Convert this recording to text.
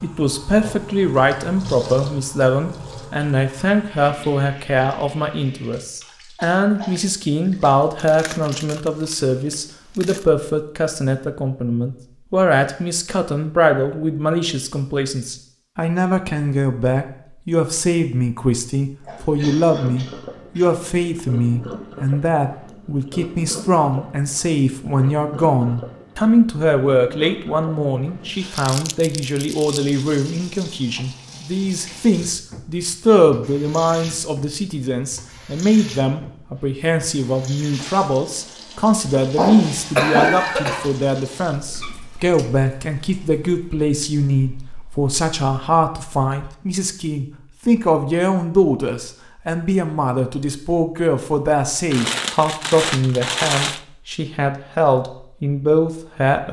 It was perfectly right and proper, Miss Leaven, and I thanked her for her care of my interests. And Mrs. Keene bowed her acknowledgment of the service with a perfect castanet accompaniment, whereat Miss Cotton bridled with malicious complacency. "I never can go back. You have saved me, Christie, for you love me. You have faith in me, and that will keep me strong and safe when you are gone." Coming to her work late one morning, she found the usually orderly room in confusion. These things disturbed the minds of the citizens and made them, apprehensive of new troubles, consider the means to be adopted for their defense. "Go back and keep the good place you need, for such are hard to find. Mrs. Keene, think of your own daughters, and be a mother to this poor girl for their sake." Half dropping the hand she had held in both her